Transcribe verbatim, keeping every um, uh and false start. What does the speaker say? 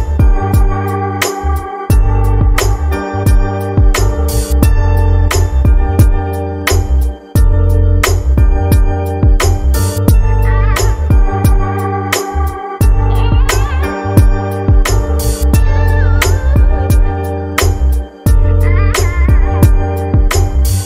(no speech)